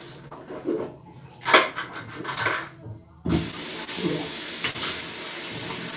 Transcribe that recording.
(no speech)